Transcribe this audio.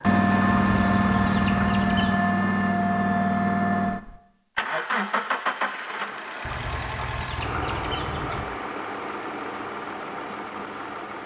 (no speech)